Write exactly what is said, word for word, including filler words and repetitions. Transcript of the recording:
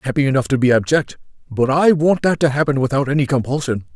happy enough to be abject, but I want that to happen without any compulsion.